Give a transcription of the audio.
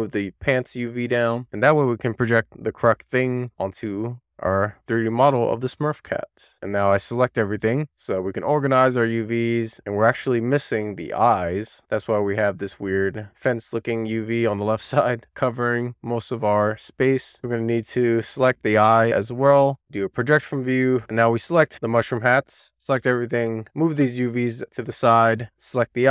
with the pants UV down, and that way we can project the correct thing onto our 3D model of the Smurf cat. And now I select everything so we can organize our UVs, and we're actually missing the eyes. That's why we have this weird fence looking UV on the left side covering most of our space. We're going to need to select the eye as well, do a project from view, and now we select the mushroom hats, select everything, move these UVs to the side, select the